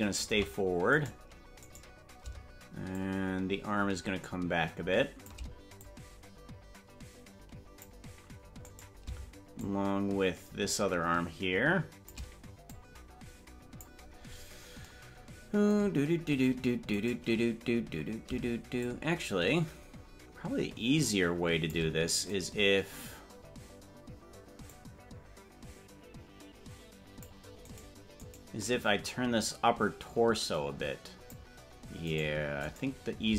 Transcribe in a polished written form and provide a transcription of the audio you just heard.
Going to stay forward. And the arm is going to come back a bit. Along with this other arm here. Actually, probably the easier way to do this is if I turn this upper torso a bit. Yeah, I think the easier